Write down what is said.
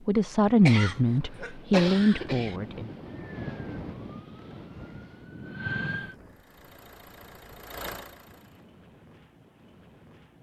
With a sudden movement, he leaned forward.